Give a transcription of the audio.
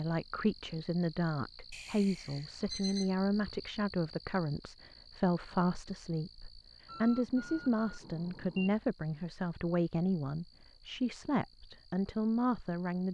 like creatures in the dark. Hazel, sitting in the aromatic shadow of the currants, fell fast asleep, and as Mrs. Marston could never bring herself to wake anyone, she slept until Martha rang the